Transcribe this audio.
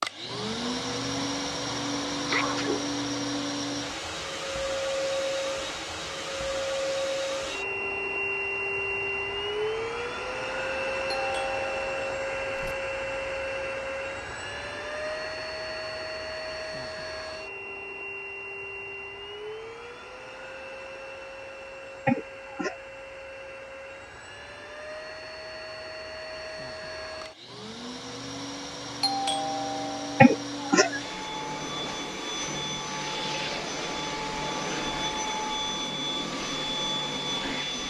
(no speech)